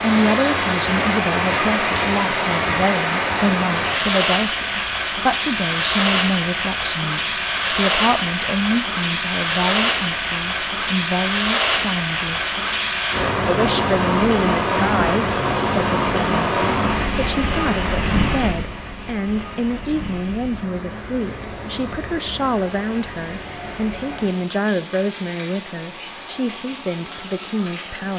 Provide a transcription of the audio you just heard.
On the other occasion Isabel had thought it less like Rome than like Philadelphia, but today she made no reflections. The apartment only seemed to her very empty and very soundless. "I wish for the moon in the sky," said his grandmother, but she thought of what he said, and in the evening when he was asleep she put her shawl around her, and taking the jar of rosemary with her, she hastened to the king's palace.